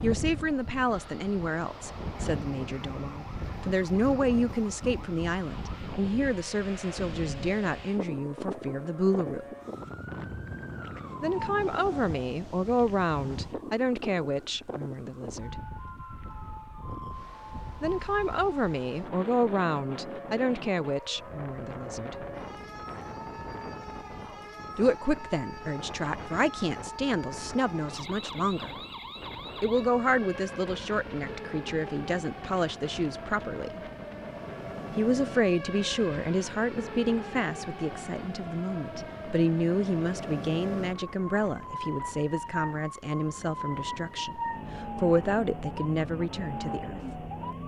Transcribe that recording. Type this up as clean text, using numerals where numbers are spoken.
"You're safer in the palace than anywhere else," said the major domo, "for there's no way you can escape from the island, and here the servants and soldiers dare not injure you for fear of the Boolaroo." "Then climb over me, or go around. I don't care which," murmured the lizard. "Then climb over me, or go around. I don't care which," murmured the lizard. "Do it quick then," urged Trot, "for I can't stand those snub-noses much longer. It will go hard with this little short-necked creature if he doesn't polish the shoes properly." He was afraid, to be sure, and his heart was beating fast with the excitement of the moment, but he knew he must regain the magic umbrella if he would save his comrades and himself from destruction, for without it they could never return to the earth.